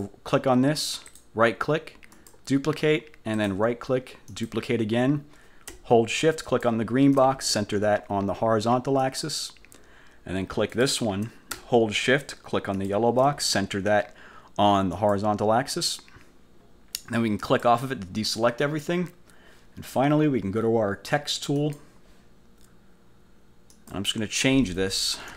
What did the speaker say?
click on this, right click, duplicate, and then right click, duplicate again. Hold shift, click on the green box, center that on the horizontal axis, and then click this one, hold shift, click on the yellow box, center that on the horizontal axis. Then we can click off of it to deselect everything. And finally, we can go to our text tool. I'm just going to change this